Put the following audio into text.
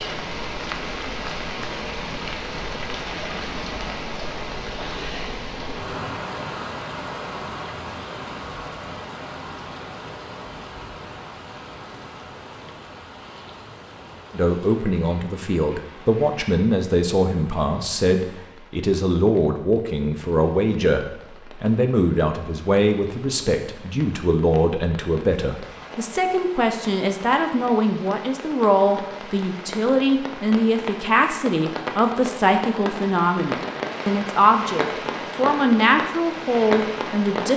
Opening onto the field, the watchmen, as they saw him pass, said, "It is a lord walking for a wager," and they moved out of his way with the respect due to a lord and to a better. The second question is that of knowing what is the role, the utility, and the efficacy of the psychical phenomenon and its object form a natural whole, and the